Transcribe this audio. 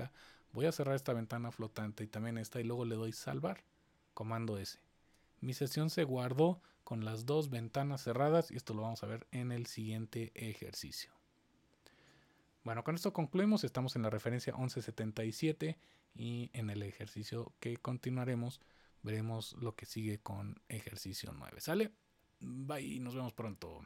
voy a cerrar esta ventana flotante y también esta y luego le doy salvar, comando S. Mi sesión se guardó con las dos ventanas cerradas y esto lo vamos a ver en el siguiente ejercicio. Bueno, con esto concluimos. Estamos en la referencia 1177 y en el ejercicio que continuaremos veremos lo que sigue con ejercicio 9. ¿Sale? Bye, nos vemos pronto.